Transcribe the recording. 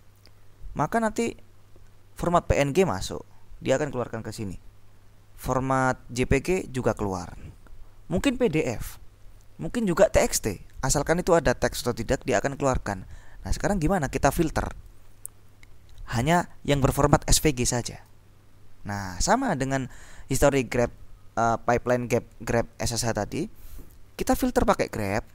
maka nanti format PNG masuk, dia akan keluarkan ke sini. Format JPG juga keluar. Mungkin PDF, mungkin juga TXT, asalkan itu ada teks atau tidak dia akan keluarkan. Nah sekarang gimana kita filter? Hanya yang berformat SVG saja. Nah sama dengan history grab pipeline grab SSH tadi, kita filter pakai grab,